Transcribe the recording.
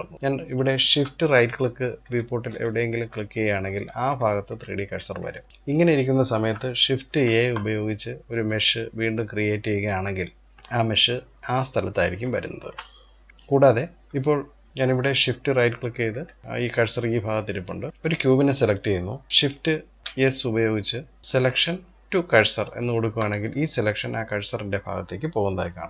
ഞാൻ ഇവിടെ shift right click വ്യൂപോർട്ടിൽ എവിടെയെങ്കിലും ക്ലിക്ക് ചെയ്യുകയാണെങ്കിൽ ആ ഭാഗത്ത് 3D കഴ്സർ വരും. ഇങ്ങനെ ഇരിക്കുന്ന സമയത്ത് ഷിഫ്റ്റ് A ഉപയോഗിച്ച് ഒരു മെഷ് വീണ്ടും ക്രിയേറ്റ് ചെയ്യുകയാണെങ്കിൽ ആ മെഷ് ആ സ്ഥലത്തായിരിക്കും വരുന്നത്. കൂടാതെ ഇപ്പോൾ ഞാനിവിടെ ഷിഫ്റ്റ് റൈറ്റ് ക്ലിക്ക് ചെയ്ത് ഈ കഴ്സർ ഈ ഭാഗത്തിരിപ്പുണ്ട്. ഒരു ക്യൂബിനെ സെലക്ട് ചെയ്യുന്നു. ഷിഫ്റ്റ് S ഉപയോഗിച്ച് സെലക്ഷൻ ടു കഴ്സർ എന്ന് കൊടുക്കുകയാണെങ്കിൽ ഈ സെലക്ഷൻ ആ കഴ്സറിൻ്റെ ഭാഗത്തേക്ക് പോകുന്നതായി കാണാം.